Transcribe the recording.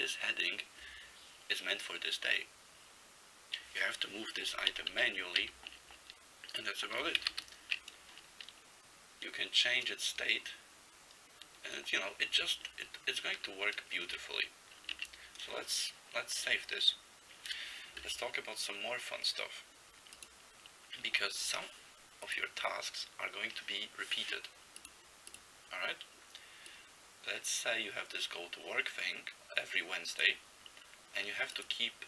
This heading is meant for this day. You have to move this item manually, and that's about it. You can change its state, and you know, it's going to work beautifully. So let's save this. Let's talk about some more fun stuff, because some of your tasks are going to be repeated. Alright? Let's say you have this go to work thing every Wednesday, and you have to keep